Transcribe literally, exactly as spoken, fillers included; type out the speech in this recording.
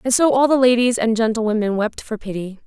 And so all the ladies and gentlewomen wept for pity.